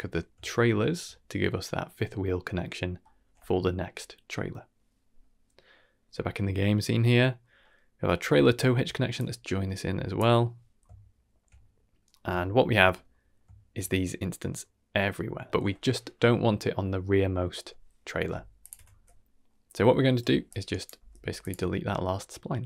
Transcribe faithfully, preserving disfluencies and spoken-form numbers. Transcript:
back of the trailers to give us that fifth wheel connection for the next trailer. So back in the game scene here, we have our trailer tow hitch connection. Let's join this in as well. And what we have is these instants everywhere, but we just don't want it on the rearmost trailer. So what we're going to do is just basically delete that last spline.